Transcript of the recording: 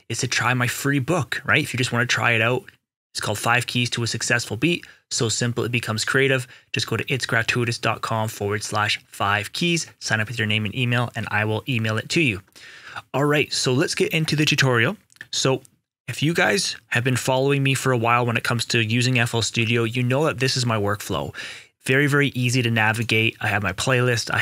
is to try my free book, right? If you just want to try it out, it's called 5 Keys to a Successful Beat. So simple, it becomes creative. Just go to itsgratuitous.com/5 keys, sign up with your name and email, and I will email it to you. All right, so let's get into the tutorial. So if you guys have been following me for a while when it comes to using FL Studio, you know that this is my workflow. Very, very easy to navigate. I have my playlist. I